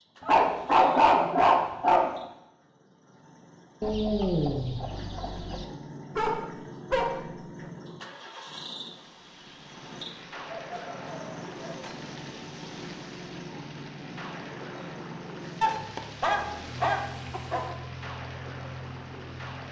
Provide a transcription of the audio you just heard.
(no speech)